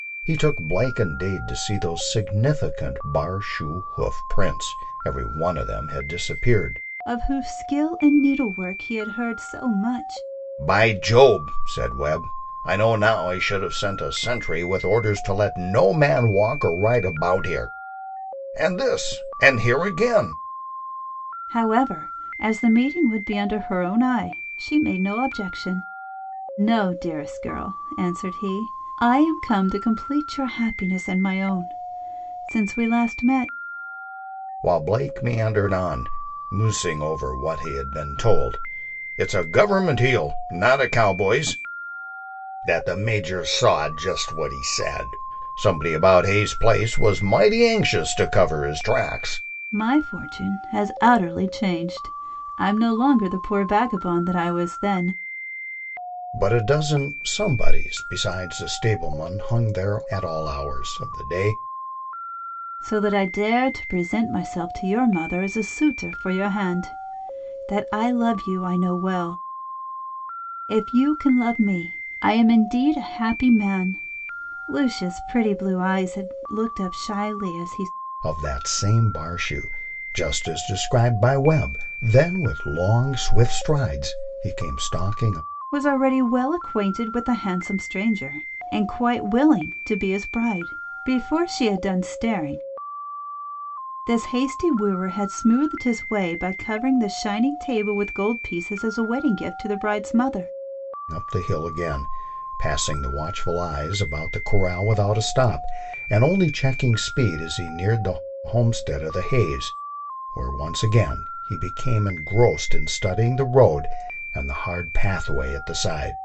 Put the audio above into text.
He took Blake and Dade to see those significant bar shoe hoof prints. Every one of them had disappeared, of whose skill in needlework he had heard so much. "By Job," said Webb, "I know now I should have sent a sentry with orders to let no man walk or ride about here. And this, and here again." However, as the meeting would be under her own eye, she made no objection. "No, dearest girl," answered he, "I am come to complete your happiness and my own. Since we last met—" While Blake meandered on, musing over what he had been told, "It's a government heel, not a cowboy's." That the major saw just what he said. Somebody about Hay's place was mighty anxious to cover his tracks. My fortune has utterly changed. I'm no longer the poor vagabond that I was then. But a dozen somebodies besides the stableman hung there at all hours of the day, so that I dared to present myself to your mother as a suitor for your hand. That I love you I know well. If you can love me, I am indeed a happy man." Lucia's pretty blue eyes had looked up shyly as he of that same bar shoe, just as described by Webb. Then, with long, swift strides, he came stalking up. Was already well acquainted with the handsome stranger, and quite willing to be his bride. Before she had done staring, this hasty wooer had smoothed his way by covering the shining table with gold pieces as a wedding gift to the bride's mother. Up the hill again, passing the watchful eyes about the corral without a stop, and only checking speed as he neared the homestead of the Hays, where once again he became engrossed in studying the road and the hard pathway at the side.